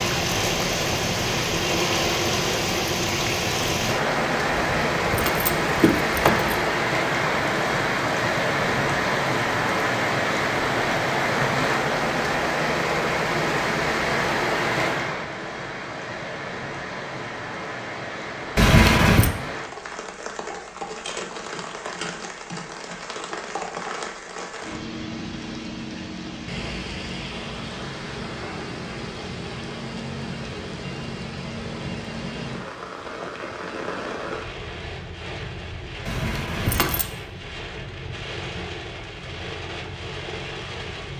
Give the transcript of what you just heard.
(no speech)